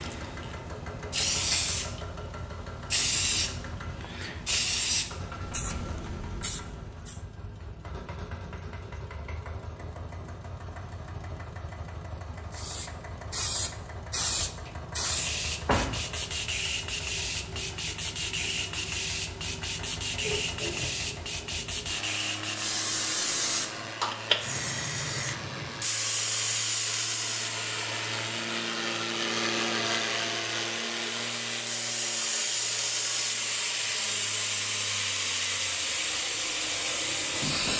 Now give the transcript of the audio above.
(no speech)